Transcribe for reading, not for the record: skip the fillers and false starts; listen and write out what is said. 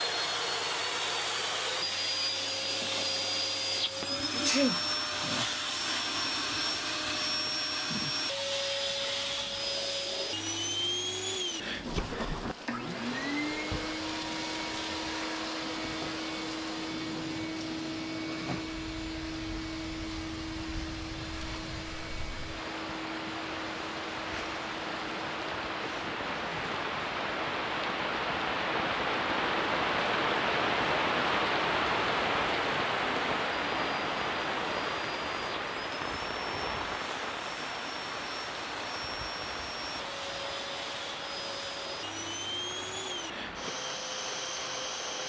(no speech)